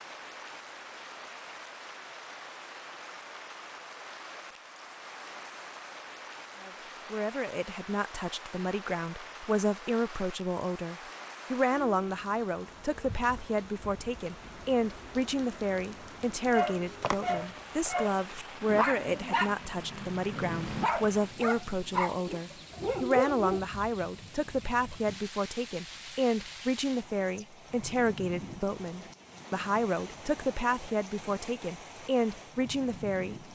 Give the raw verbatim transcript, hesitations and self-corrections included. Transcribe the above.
Wherever it had not touched the muddy ground was of irreproachable odor. He ran along the high road, took the path he had before taken, and, reaching the ferry, interrogated the boatman. This glove, wherever it had not touched the muddy ground, was of irreproachable odor. He ran along the high road, took the path he had before taken, and, reaching the ferry, interrogated the boatman. The high road took the path he had before taken, and, reaching the ferry,